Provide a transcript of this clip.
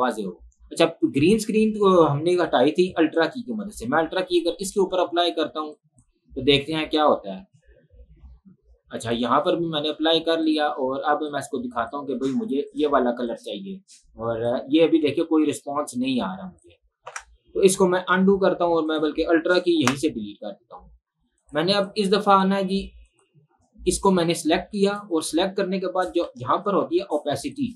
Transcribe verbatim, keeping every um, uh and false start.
वाजे हो। अच्छा, ग्रीन स्क्रीन तो हमने हटाई थी अल्ट्रा की की मदद से। मैं अल्ट्रा की अगर इसके ऊपर अप्लाई करता हूँ तो देखते हैं क्या होता है। अच्छा, यहाँ पर भी मैंने अप्लाई कर लिया और अब मैं इसको दिखाता हूँ कि भाई मुझे ये वाला कलर चाहिए, और ये अभी देखिए कोई रिस्पॉन्स नहीं आ रहा मुझे। तो इसको मैं अनडू करता हूँ और मैं बल्कि अल्ट्रा की यहीं से डिलीट कर देता हूँ। मैंने अब इस दफ़ा आना है जी, इसको मैंने सिलेक्ट किया और सिलेक्ट करने के बाद जो जहाँ पर होती है ओपेसिटी,